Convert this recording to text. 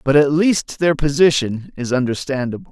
but at least their position is understandable.